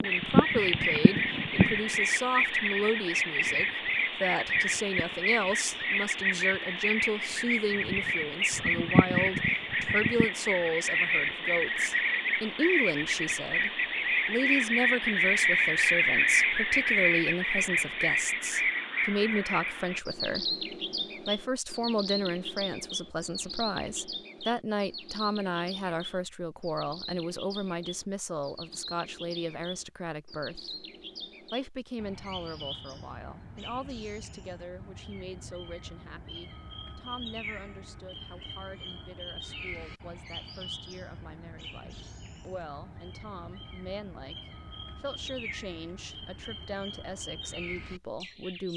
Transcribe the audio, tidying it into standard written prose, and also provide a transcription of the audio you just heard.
When properly played, it produces soft, melodious music that, to say nothing else, must exert a gentle, soothing influence on the wild, turbulent souls of a herd of goats. In England, she said, ladies never converse with their servants, particularly in the presence of guests. She made me talk French with her. My first formal dinner in France was a pleasant surprise. That night, Tom and I had our first real quarrel, and it was over my dismissal of the Scotch lady of aristocratic birth. Life became intolerable for a while. In all the years together, which he made so rich and happy, Tom never understood how hard and bitter a school was that first year of my married life. Well, and Tom, manlike, felt sure the change, a trip down to Essex and new people, would do